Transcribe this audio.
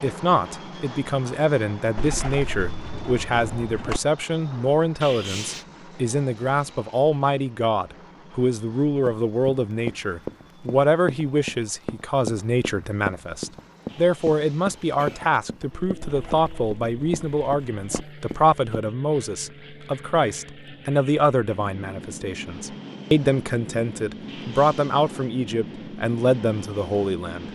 If not, it becomes evident that this nature, which has neither perception nor intelligence, is in the grasp of Almighty God, who is the ruler of the world of nature. Whatever he wishes, he causes nature to manifest. Therefore, it must be our task to prove to the thoughtful by reasonable arguments the prophethood of Moses, of Christ, and of the other divine manifestations, made them contented, brought them out from Egypt, and led them to the Holy Land.